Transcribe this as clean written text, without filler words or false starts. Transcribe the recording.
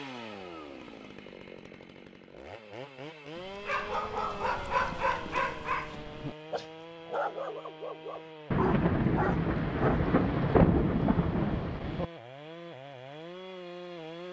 (no speech)